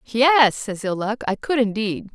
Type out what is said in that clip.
"Yes," says Ill Luck, "I could indeed."